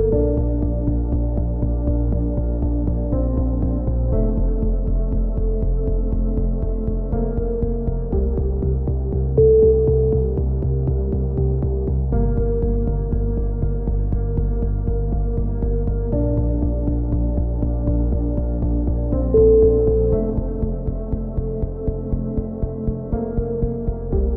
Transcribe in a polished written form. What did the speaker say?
(no speech)